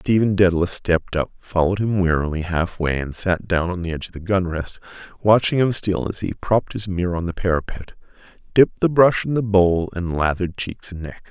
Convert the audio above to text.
Stephen Dedalus stepped up, followed him warily halfway, and sat down on the edge of the gun rest, watching him still as he propped his mirror on the parapet, dipped the brush in the bowl, and lathered cheeks and neck.